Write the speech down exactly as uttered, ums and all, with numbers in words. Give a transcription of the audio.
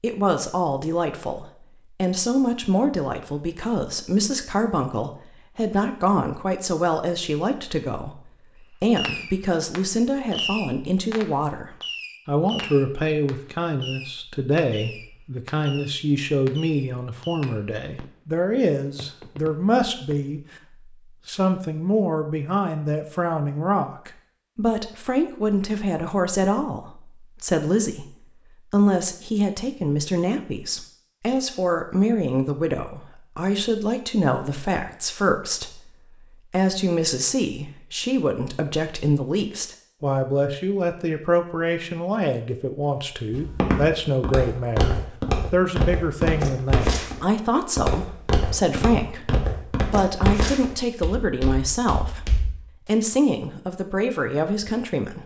It was all delightful, and so much more delightful because Missus Carbuncle had not gone quite so well as she liked to go, and because Lucinda had fallen into the water. I want to repay with kindness to-day the kindness you showed me on a former day. There is, there must be, something more behind that frowning rock. But Frank wouldn't have had a horse at all, said Lizzie, unless he had taken Mister Nappy's. As for marrying the widow, I should like to know the facts first. As to Missus C., she wouldn't object in the least. Why, bless you, let the appropriation lag if it wants to. That's no great matter. There's a bigger thing than that. I thought so, said Frank, but I couldn't take the liberty myself. And singing of the bravery of his countrymen.